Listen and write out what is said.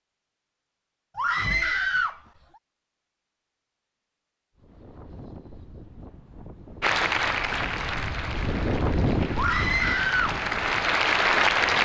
(no speech)